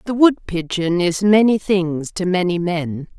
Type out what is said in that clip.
The wood pigeon is many things to many men.